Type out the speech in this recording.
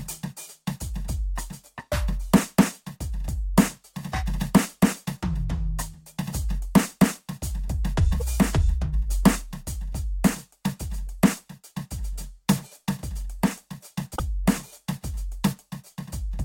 (no speech)